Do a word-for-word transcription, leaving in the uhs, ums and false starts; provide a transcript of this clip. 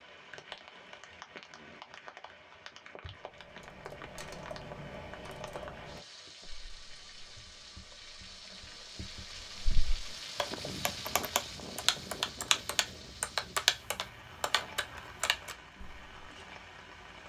(no speech)